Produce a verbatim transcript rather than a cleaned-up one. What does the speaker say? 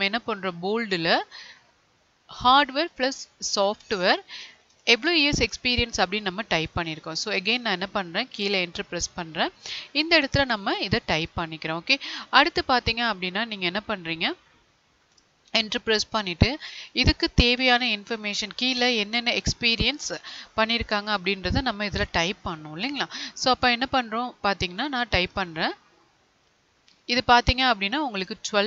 என்ன பண்ணுறோம் போல்டில் hardware plus software எவ்வளோ இயர்ஸ் எக்ஸ்பீரியன்ஸ் அப்படின்னு நம்ம டைப் பண்ணியிருக்கோம். ஸோ எகெயின் நான் என்ன பண்ணுறேன் கீழே என்ட்ரு ப்ரெஸ் பண்ணுறேன். இந்த இடத்துல நம்ம இதை டைப் பண்ணிக்கிறோம். ஓகே, அடுத்து பார்த்தீங்க அப்படின்னா நீங்கள் என்ன பண்ணுறீங்க என்ட்ரு ப்ரெஸ் பண்ணிவிட்டு இதுக்கு தேவையான இன்ஃபர்மேஷன் கீழே என்னென்ன எக்ஸ்பீரியன்ஸ் பண்ணியிருக்காங்க அப்படின்றத நம்ம இதில் டைப் பண்ணோம் இல்லைங்களா. ஸோ அப்போ என்ன பண்ணுறோம் பார்த்தீங்கன்னா நான் டைப் பண்ணுறேன். இது பார்த்தீங்க அப்படின்னா உங்களுக்கு டுவெல்